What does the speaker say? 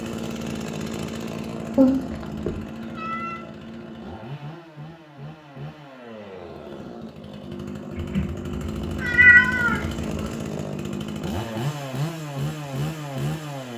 (no speech)